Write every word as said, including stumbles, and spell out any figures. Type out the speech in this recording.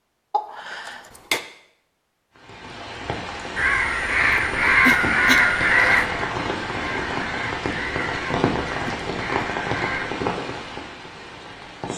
(no speech)